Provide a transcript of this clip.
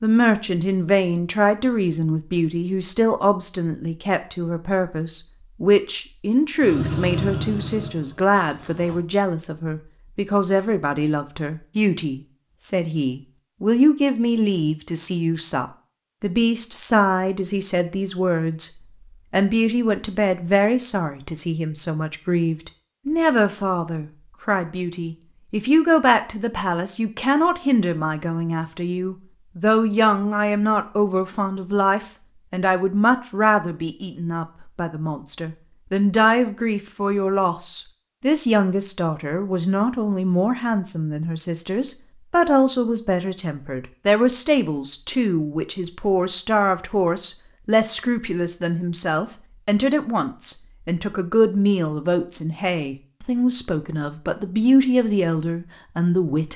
The merchant in vain tried to reason with Beauty, who still obstinately kept to her purpose, which, in truth, made her 2 sisters glad, for they were jealous of her, because everybody loved her. "Beauty," said he, "will you give me leave to see you sup?" The Beast sighed as he said these words, and Beauty went to bed very sorry to see him so much grieved. "Never, father," cried Beauty. "If you go back to the palace, you cannot hinder my going after you. Though young, I am not over fond of life, and I would much rather be eaten up by the monster than die of grief for your loss." This youngest daughter was not only more handsome than her sisters, but also was better tempered. There were stables, too, which his poor starved horse, less scrupulous than himself, entered at once, and took a good meal of oats and hay. Nothing was spoken of but the beauty of the elder and the wit